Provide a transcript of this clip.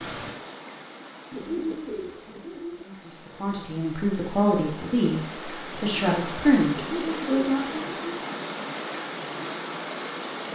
Increase the quantity and improve the quality of the leaves, the shrub is pruned so as not to